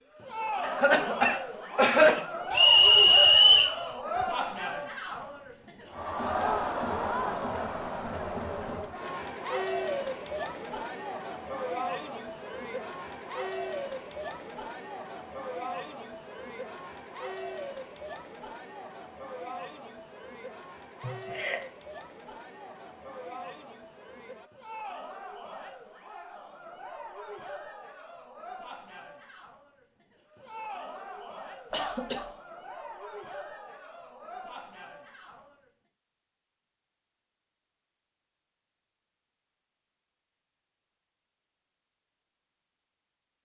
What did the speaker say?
(no speech)